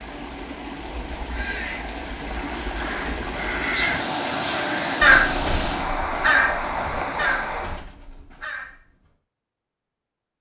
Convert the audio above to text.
(no speech)